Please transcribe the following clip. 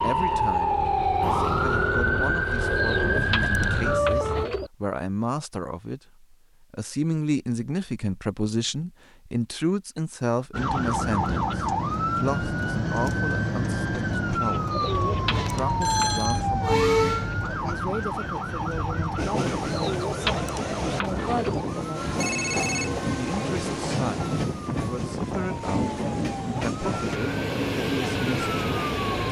Every time, I think I have got one of these 4 confusing cases where I am master of it. A seemingly insignificant preposition intrudes itself into my sentence. Cloth is an awful and unsuspected flower. It crumbles the plant from under me. It's very difficult for the old woman to know. In the interest of science, I will figure it out. Hypothesis that is used to.